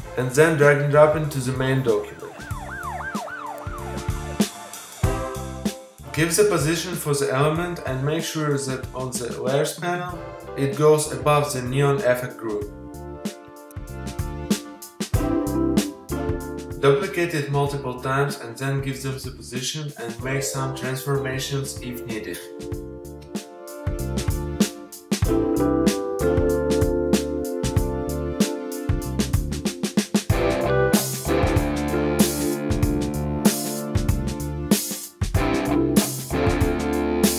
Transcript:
and then drag and drop into the main document. Give the position for the element and make sure that on the layers panel it goes above the neon effect group. Duplicate it multiple times and then give them the position and make some transformations if needed.